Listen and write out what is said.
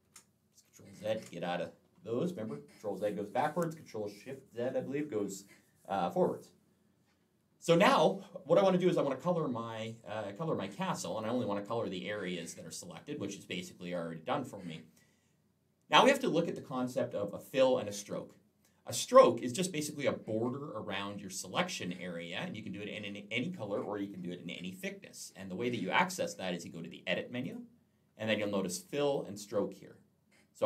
Control-Z, get out of those. Remember, Control-Z goes backwards, Control-Shift-Z, I believe, goes forwards. So now, what I want to do is I want to color my castle, and I only want to color the areas that are selected, which is basically already done for me. Now we have to look at the concept of a fill and a stroke. A stroke is just basically a border around your selection area, and you can do it in any color or you can do it in any thickness. And the way that you access that is you go to the Edit menu, and then you'll notice Fill and Stroke here.